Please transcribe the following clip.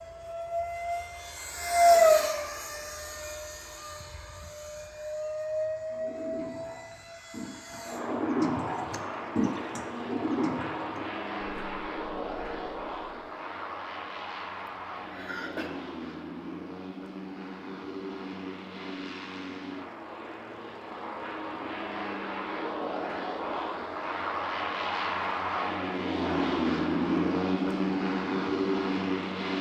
(no speech)